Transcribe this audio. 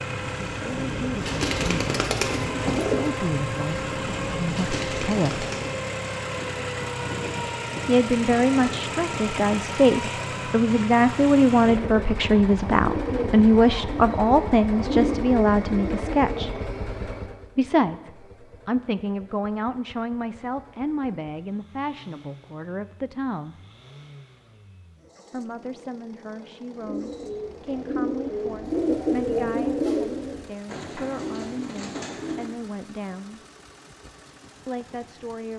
He had been very much struck with Guy's face. It was exactly what he wanted for a picture he was about, and he wished, of all things, just to be allowed to make a sketch. Besides, I'm thinking of going out and showing myself and my bag in the fashionable quarter of the town. Her mother summoned her, she rose, came calmly forth, met Guy at the head of the stairs, put her arm in his, and they went down. Like that story of